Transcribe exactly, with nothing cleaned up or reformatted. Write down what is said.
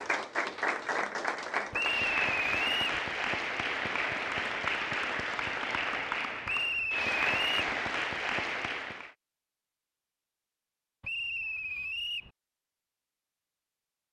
(no speech)